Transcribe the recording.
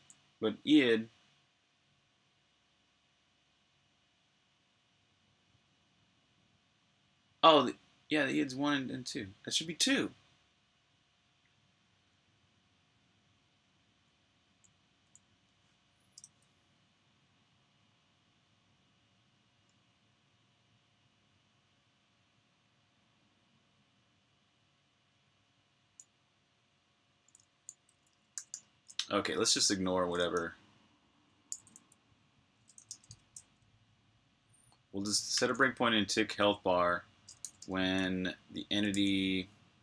But id the id's 1 and 2. That should be 2. Okay, let's just ignore whatever. We'll just set a breakpoint in tick health bar when the entity